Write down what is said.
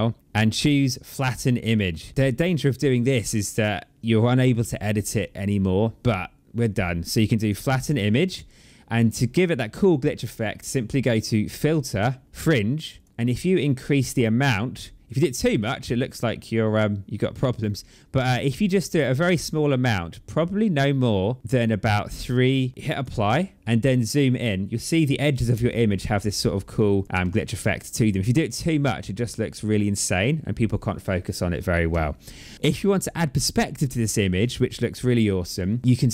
and choose flatten image. The danger of doing this is that you're unable to edit it anymore, but we're done. So you can do flatten image, and to give it that cool glitch effect, simply go to filter, fringe, and if you increase the amount, if you did too much, it looks like you've got problems. But if you just do a very small amount, probably no more than about 3, hit apply, and then zoom in, you'll see the edges of your image have this sort of cool glitch effect to them. If you do it too much, it just looks really insane and people can't focus on it very well. If you want to add perspective to this image, which looks really awesome, you can